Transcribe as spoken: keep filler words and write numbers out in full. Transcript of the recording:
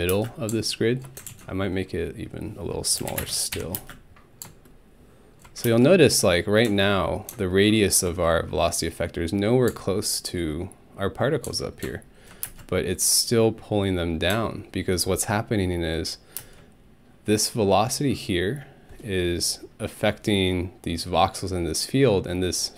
middle of this grid. I might make it even a little smaller still. So you'll notice, like right now, the radius of our velocity effector is nowhere close to our particles up here, but it's still pulling them down, because what's happening is this velocity here is affecting these voxels in this field, and this